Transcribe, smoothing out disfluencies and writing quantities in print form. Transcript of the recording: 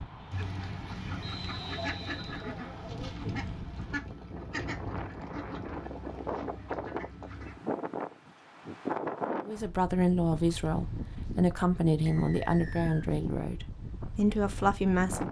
He was a brother-in-law of Israel and accompanied him on the Underground Railroad. Into a fluffy mass of